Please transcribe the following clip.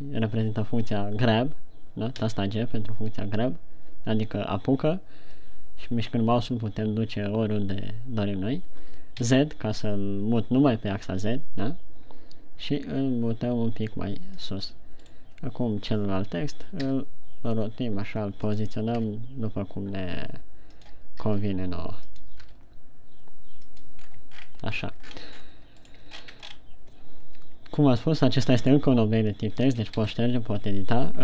reprezintă funcția grab, da? Tasta G pentru funcția grab, adică apucă, și mișcând mouse-ul putem duce oriunde dorim noi. Z, ca să-l mut numai pe axa Z, da? Și îl mutăm un pic mai sus. Acum celălalt text îl rotim așa, îl poziționăm după cum ne convine nouă. Așa. Cum am spus, acesta este încă un obiect de tip text, deci pot șterge, pot edita.